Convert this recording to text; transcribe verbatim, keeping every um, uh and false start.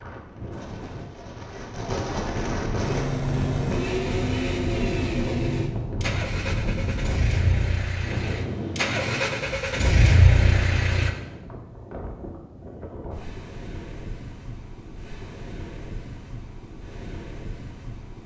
(no speech)